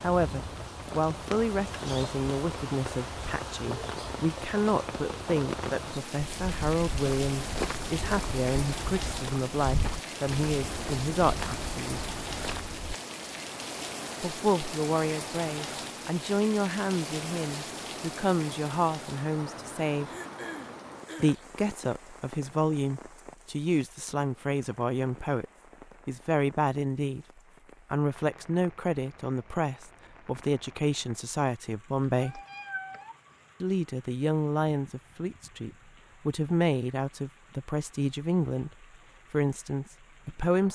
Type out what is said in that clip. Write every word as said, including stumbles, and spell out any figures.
However, while fully recognising the wickedness of Patchy, we cannot but think that Professor Harold Williams is happier in his criticism of life than he is in his art criticism. Fulfill your warrior's brave, and join your hands with him who comes your hearth and homes to save. The get-up of his volume, to use the slang phrase of our young poets, is very bad indeed, and reflects no credit on the press of the Education Society of Bombay. The leader the young lions of Fleet Street would have made out of the prestige of England, for instance, a poem